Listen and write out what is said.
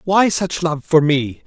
Why such love for me?